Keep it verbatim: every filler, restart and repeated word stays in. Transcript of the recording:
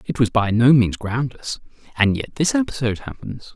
It was by no means groundless, and yet this episode happens.